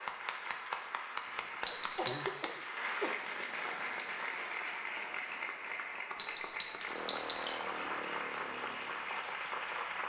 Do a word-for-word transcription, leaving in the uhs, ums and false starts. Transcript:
(no speech)